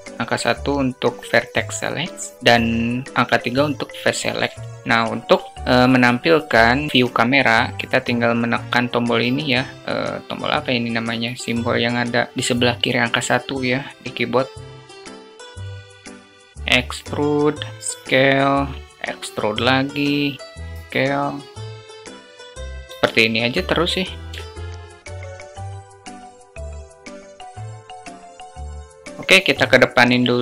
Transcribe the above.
angka 1 untuk vertex select, dan angka 3 untuk face select. Nah, untuk menampilkan view kamera, kita tinggal menekan tombol ini ya, tombol apa ini namanya, simbol yang ada di sebelah kiri angka 1 ya di keyboard. Extrude, scale, extrude lagi, scale. Seperti ini aja terus sih. Oke, kita kedepanin dulu.